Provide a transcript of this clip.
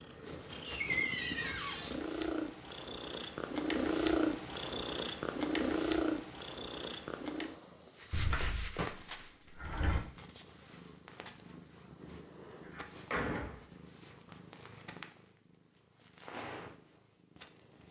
(no speech)